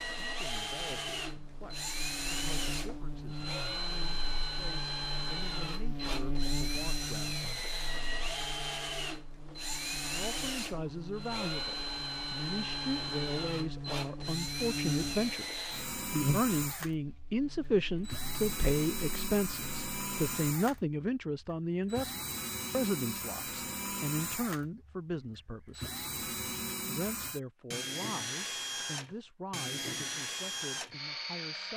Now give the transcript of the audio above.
What? Because the difference is the nature of the want gratified. All franchises are valuable. Many street railways are unfortunate ventures, the earnings being insufficient to pay expenses, to say nothing of interest on the investment, residence lots, and in turn for business purposes. Rents therefore rise, and this rise is reflected in the higher